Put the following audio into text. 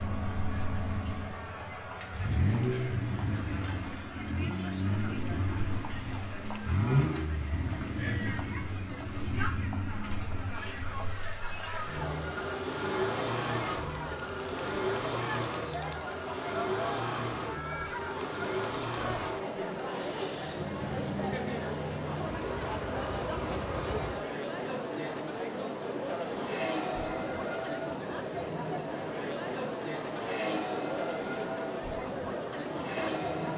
(no speech)